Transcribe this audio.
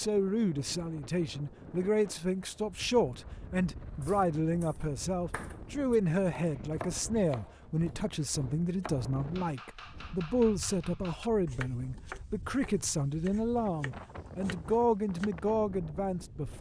So rude a salutation, the great Sphinx stopped short, and, bridling up herself, drew in her head like a snail when it touches something that it does not like. The bull set up a horrid bellowing, the crickets sounded an alarm, and Gog and Magog advanced before